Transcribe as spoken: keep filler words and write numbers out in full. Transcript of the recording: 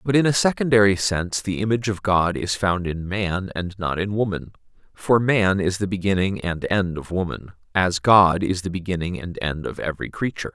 But in a secondary sense, the image of God is found in man and not in woman. For man is the beginning and end of woman, as God is the beginning and end of every creature.